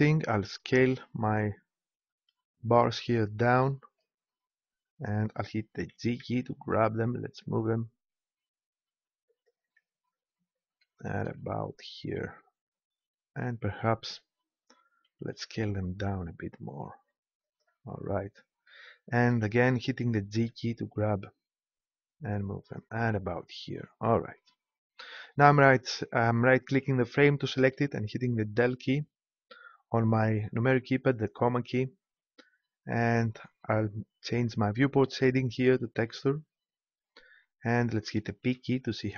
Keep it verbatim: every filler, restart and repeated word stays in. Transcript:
think I'll scale my bars here down, and I'll hit the Z key to grab them. Let's move them at about here, and perhaps let's scale them down a bit more. Alright, and again hitting the G key to grab and move them at about here. Alright, now I'm right, I'm right clicking the frame to select it and hitting the Del key on my numeric keypad, the comma key, and I'll change my viewport shading here to texture, and let's hit the P key to see